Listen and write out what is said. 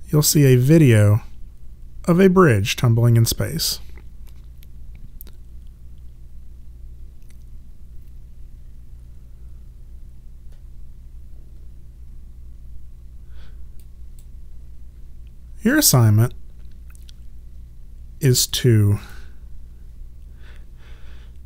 you'll see a video of a bridge tumbling in space. Your assignment is to